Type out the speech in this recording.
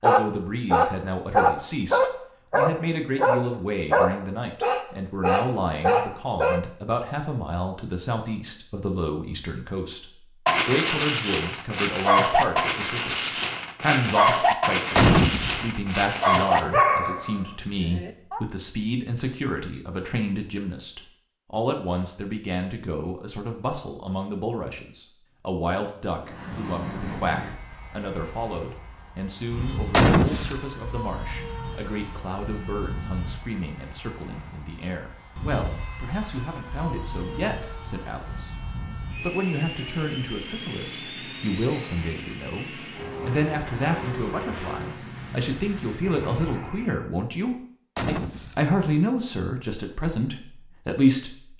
Although the breeze had now utterly ceased, we had made a great deal of way during the night, and were now lying becalmed about half a mile to the southeast of the low eastern coast. Gray-colored woods covered a large part of the surface. "Hands off!" cried Stevens, leaping back a yard, as it seemed to me, with the speed and security of a trained gymnast. All at once there began to go a sort of bustle among the bulrushes. A wild duck flew up with a quack, another followed, and soon over the whole surface of the marsh a great cloud of birds hung screaming and circling in the air. "Well, perhaps you haven't found it so yet," said Alice. "But when you have to turn into a chrysalis, you will some day, you know, and then after that into a butterfly, I should think you'll feel it a little queer, won't you?" I hardly know, sir, just at present. At least,